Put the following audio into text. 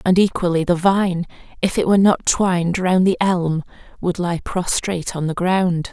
and equally the vine, if it were not twined round the elm, would lie prostrate on the ground.